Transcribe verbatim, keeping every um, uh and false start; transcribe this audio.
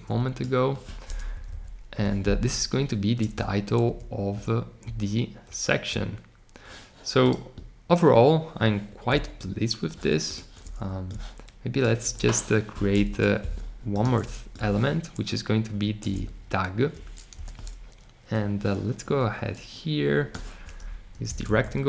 a moment ago. And uh, this is going to be the title of uh, the section. So overall, I'm quite pleased with this. Um, maybe let's just uh, create uh, one more element, which is going to be the tag. And uh, let's go ahead here, use the rectangle.